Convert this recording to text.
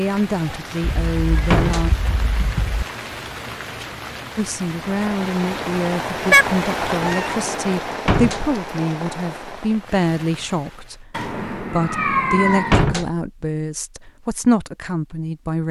They undoubtedly owned their land. Loosen the ground and make the earth a good conductor of electricity, they probably would have been badly shocked. But the electrical outburst was not accompanied by